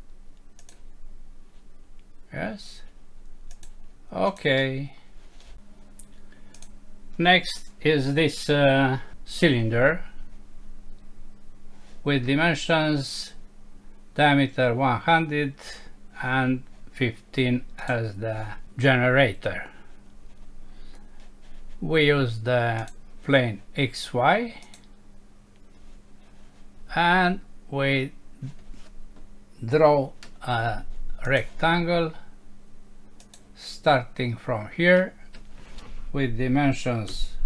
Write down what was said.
Yes. Okay. Next is this cylinder with dimensions diameter 100 and 15 as the generator. We use the plane XY and we draw a rectangle starting from here with dimensions